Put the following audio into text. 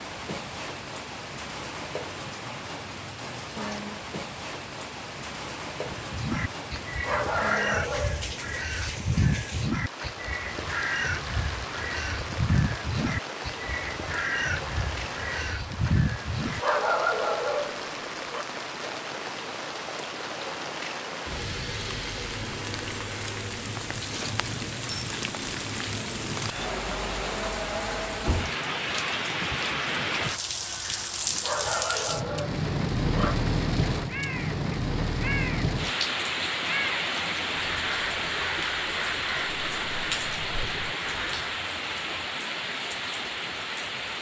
(no speech)